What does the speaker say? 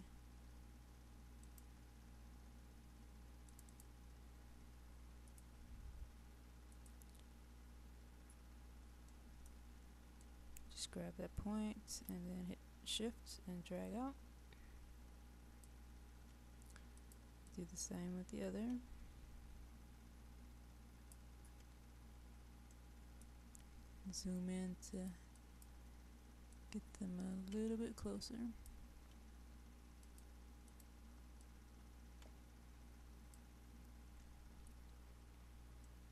Just grab that point and then hit shift and drag out. Do the same with the other. Zoom in to get them a little bit closer.